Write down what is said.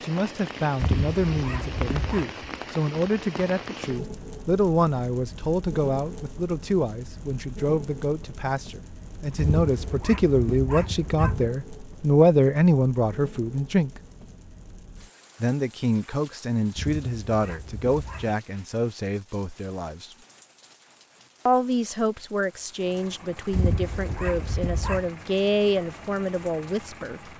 She must have found another means of getting food, so in order to get at the truth, Little One Eye was told to go out with Little Two Eyes when she drove the goat to pasture, and to notice particularly what she got there and whether anyone brought her food and drink. Then the king coaxed and entreated his daughter to go with Jack and so save both their lives. All these hopes were exchanged between the different groups in a sort of gay and formidable whisper.